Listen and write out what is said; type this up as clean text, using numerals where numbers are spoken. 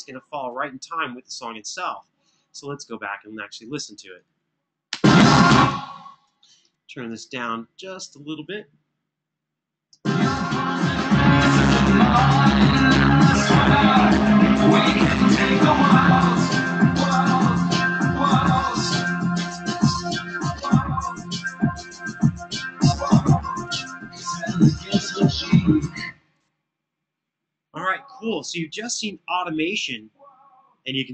it's going to fall right in time with the song itself. So let's go back and actually listen to it. Turn this down just a little bit. All right, cool. So you've just seen automation, and you can